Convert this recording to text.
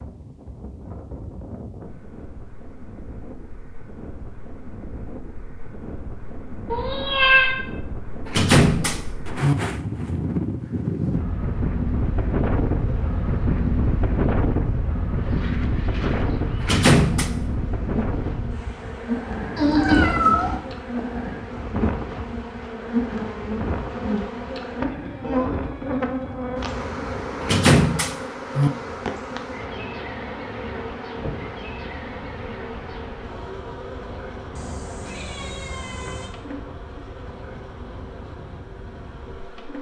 (no speech)